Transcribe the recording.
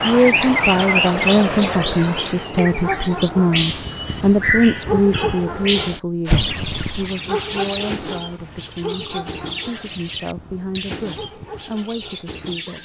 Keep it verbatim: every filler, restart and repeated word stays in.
Years went by without anything happening to disturb his peace of mind, and the Prince grew to be a beautiful youth. He was the joy and pride of the Queen, who seated himself behind a bush and waited to see what